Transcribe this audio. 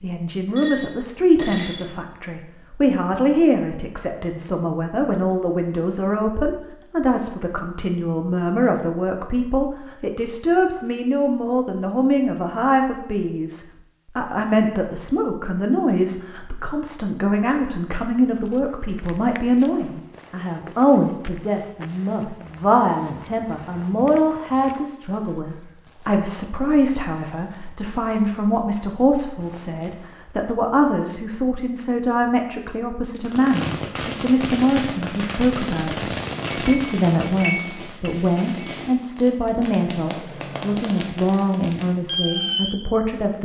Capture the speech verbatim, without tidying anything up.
The engine-room is at the street end of the factory. We hardly hear it, except in summer weather, when all the windows are open; and as for the continual murmur of the workpeople, it disturbs me no more than the humming of a hive of bees. I, I meant that the smoke and the noise, the constant going out and coming in of the workpeople, might be annoying." "I have always possessed the most violent temper a mortal had to struggle with." I was surprised, however, to find from what Mister Horsfall said that there were others who thought in so diametrically opposite a manner as to Mister Morrison he spoke about. "Speak to them at once," but went and stood by the mantel, looking as long and earnestly at the portrait of